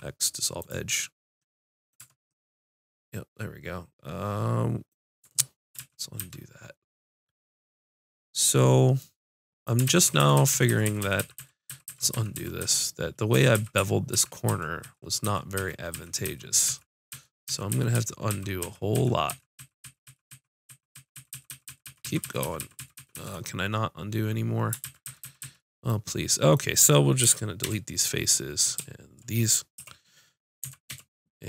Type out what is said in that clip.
X to solve edge. Yep, there we go. Let's undo that. So I'm just now figuring that, let's undo this, that the way I beveled this corner was not very advantageous. So I'm going to have to undo a whole lot. Keep going. Can I not undo anymore? Oh, please. Okay, so we're just going to delete these faces and these.